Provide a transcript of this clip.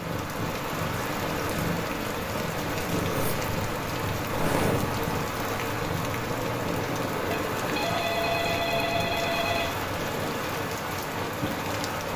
(no speech)